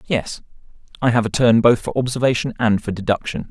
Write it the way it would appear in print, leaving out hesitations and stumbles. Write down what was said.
Yes, I have a turn both for observation and for deduction.